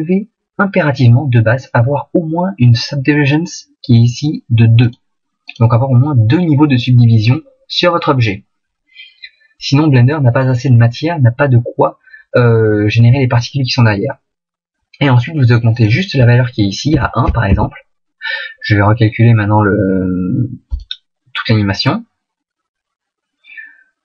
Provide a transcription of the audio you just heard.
devez impérativement de base avoir au moins une subdivisions qui est ici de 2. Donc avoir au moins 2 niveaux de subdivision sur votre objet. Sinon Blender n'a pas assez de matière, n'a pas de quoi générer les particules qui sont derrière. Et ensuite vous augmentez juste la valeur qui est ici à 1 par exemple. Je vais recalculer maintenant toute l'animation.